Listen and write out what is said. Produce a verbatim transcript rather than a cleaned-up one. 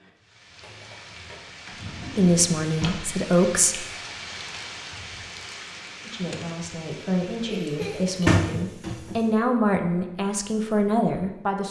In this morning, said Oakes. Which meant last night for an interview this morning. And now Martin asking for another. By the